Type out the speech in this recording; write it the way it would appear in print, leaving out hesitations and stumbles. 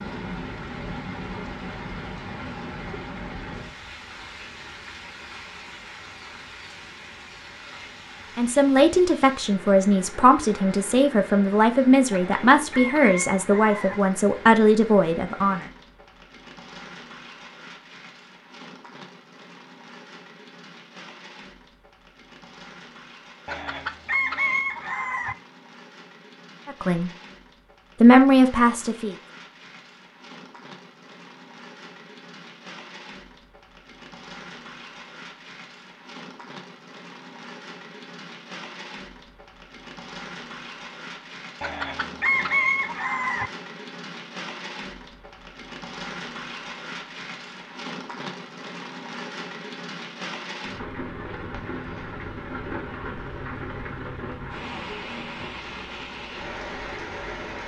And some latent affection for his niece prompted him to save her from the life of misery that must be hers as the wife of one so utterly devoid of honor. Chuckling, the memory of past defeat.